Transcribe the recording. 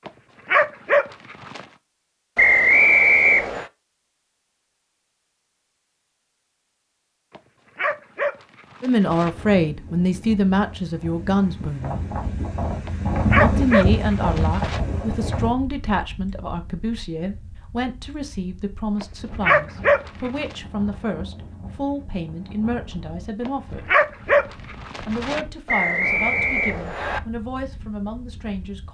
Women are afraid when they see the matches of your guns burning. Martigny and Arlac, with a strong detachment of arquebusiers, went to receive the promised supplies, for which, from the first, full payment in merchandise had been offered. And the word to fire was about to be given when a voice from among the strangers